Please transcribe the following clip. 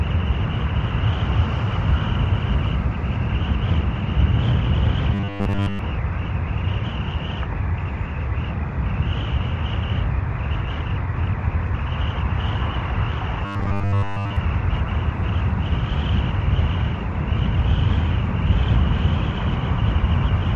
(no speech)